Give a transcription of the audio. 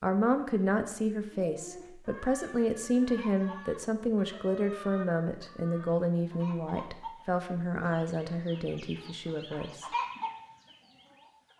Our mom could not see her face, but presently it seemed to him that something which glittered for a moment in the golden evening light fell from her eyes onto her dainty fichu of lace.